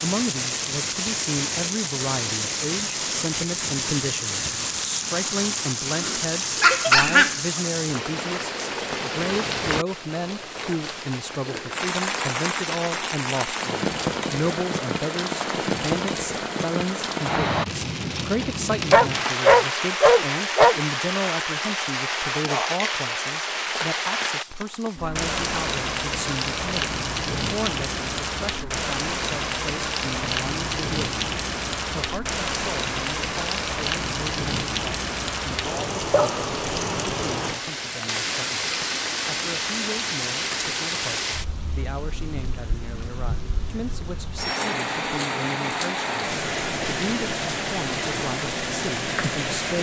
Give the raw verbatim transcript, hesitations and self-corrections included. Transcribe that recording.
Among these was to be seen every variety of age, sentiment, and condition. Stripling and blanched heads, wild, visionary enthusiasts, brave, heroic men who, in the struggle for freedom, had ventured all and lost all, nobles and beggars, bandits, felons, and brigands. Great excitement naturally existed, and, in the general apprehension which pervaded all classes, that acts of personal violence and outrage would soon be committed. Foreign veterans especially found themselves placed in the alarming situation, for heart and soul were in the cause for which those men had fought, and all was hoped that something could do to comfort them in their trouble. After a few days more it took their departure, the hour she named having nearly arrived. Arrangements which succeeded between the women and French troops, the Dean de Tourcoing was brought into the city, and dispose